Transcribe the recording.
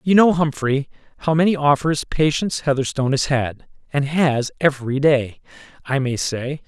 You know, Humphrey, how many offers Patience Heatherstone has had, and has every day, I may say.